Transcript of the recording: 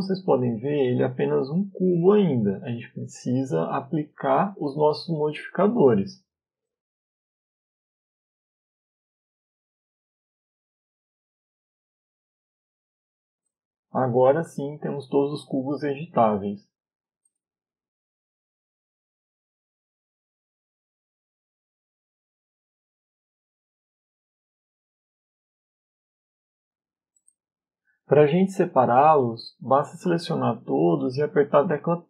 vocês podem ver, ele é apenas um cubo ainda. A gente precisa aplicar os nossos modificadores. Agora sim, temos todos os cubos editáveis. Para a gente separá-los, basta selecionar todos e apertar a tecla